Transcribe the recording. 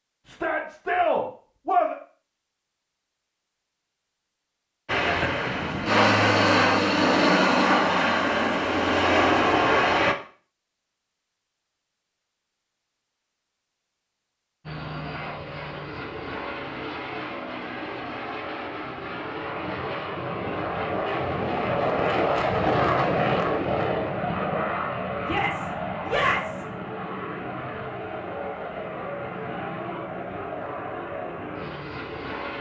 Stand still! One!